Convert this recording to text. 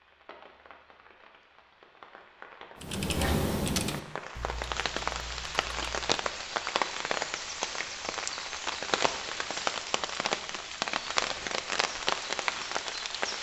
(no speech)